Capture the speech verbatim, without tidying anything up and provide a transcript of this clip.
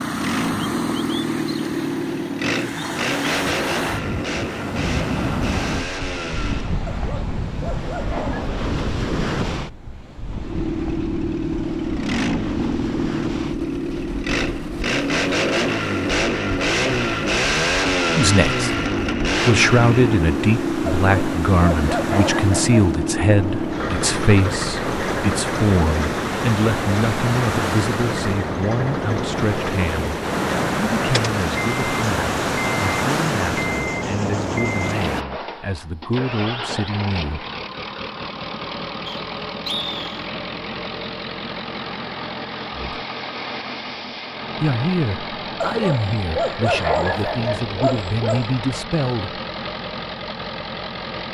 Next was shrouded in a deep black garment which concealed its head, its face, its form, and left nothing of it visible save one outstretched hand. He became as good a friend, as good a master, and as good a man as the good old city knew. You're here. I am here. The shadow of the things that would have been may be dispelled.